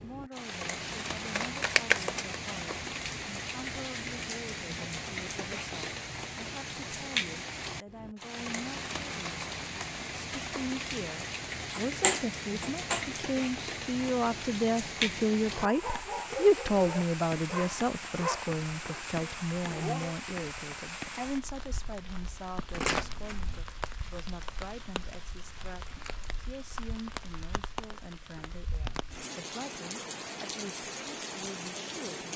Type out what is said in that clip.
Moreover, if our mental progress requires incomparably greater than physical results, I have to tell you that I am going no further. Speak to me here. Was that the treatment he changed to you after death to fill your pipe? You told me about it yourself, Raskolnikov felt more and more irritated. Having satisfied himself that Raskolnikov was not frightened at his threat, he assumed a nostril and friendly air. The flattery, at least it will be sure to